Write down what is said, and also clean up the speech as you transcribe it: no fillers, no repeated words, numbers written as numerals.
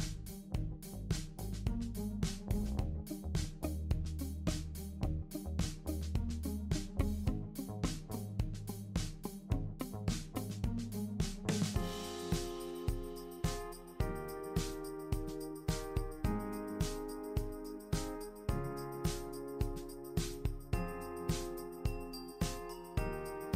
(no speech)